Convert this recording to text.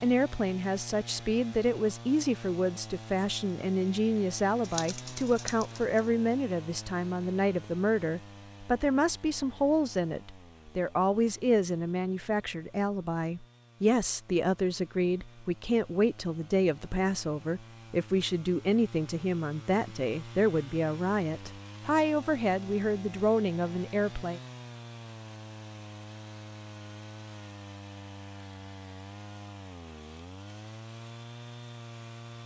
An airplane has such speed that it was easy for Woods to fashion an ingenious alibi to account for every minute of his time on the night of the murder, but there must be some holes in it. There always is in a manufactured alibi. "Yes," the others agreed. "We can't wait till the day of the Passover. If we should do anything to him on that day, there would be a riot." High overhead, we heard the droning of an airplane.